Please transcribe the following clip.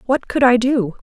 What could I do?